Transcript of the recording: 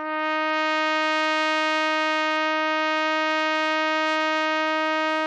(no speech)